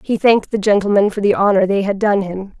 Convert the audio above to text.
He thanked the gentlemen for the honor they had done him,